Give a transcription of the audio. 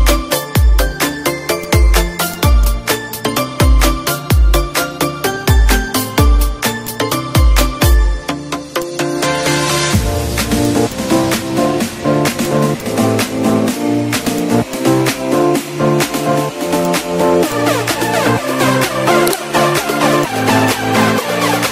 (no speech)